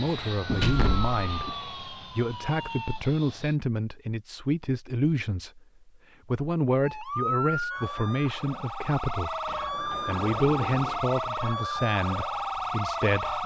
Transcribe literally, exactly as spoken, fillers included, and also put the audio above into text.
motor of the human mind. You attack the paternal sentiment in its sweetest illusions. With one word, you arrest the formation of capital, and we build henceforth upon the sand instead